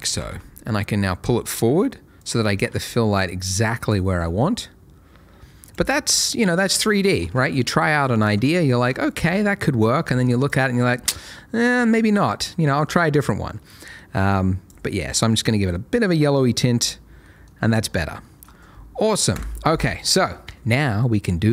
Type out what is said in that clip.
so. And I can now pull it forward so that I get the fill light exactly where I want. But that's, you know, that's 3D, right? You try out an idea, you're like, okay, that could work. And then you look at it and you're like, maybe not. You know, I'll try a different one. But yeah, so I'm just going to give it a bit of a yellowy tint, and that's better. Awesome. Okay, so now we can do